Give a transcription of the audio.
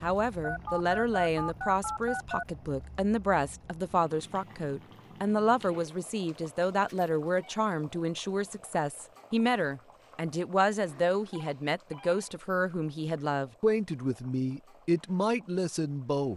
However, the letter lay in the prosperous pocketbook in the breast of the father's frock coat, and the lover was received as though that letter were a charm to ensure success. He met her, and it was as though he had met the ghost of her whom he had loved. Acquainted with me, it might lessen both.